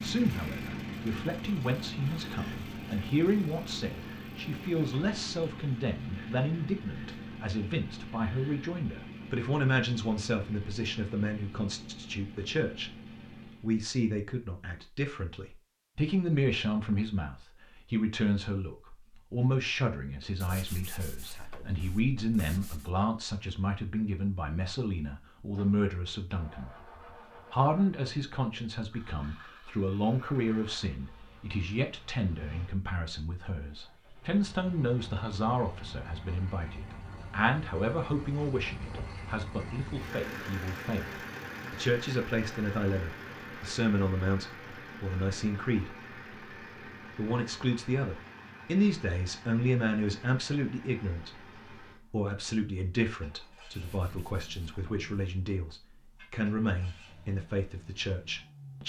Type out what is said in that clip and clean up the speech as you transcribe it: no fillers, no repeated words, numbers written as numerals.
Soon, however, reflecting whence he has come, and hearing what's said, she feels less self-condemned than indignant, as evinced by her rejoinder. But if one imagines oneself in the position of the men who constitute the Church, we see they could not act differently. Taking the meerschaum from his mouth, he returns her look, almost shuddering as his eyes meet hers, and he reads in them a glance such as might have been given by Messalina or the murderess of Duncan. Hardened as his conscience has become through a long career of sin, it is yet tender in comparison with hers. Tenstone knows the Hussar officer has been invited, and, however hoping or wishing it, has but little faith he will fail. The churches are placed in a dilemma, the Sermon on the Mount or the Nicene Creed. The one excludes the other. In these days, only a man who is absolutely ignorant or absolutely indifferent to the vital questions with which religion deals can remain in the faith of the Church.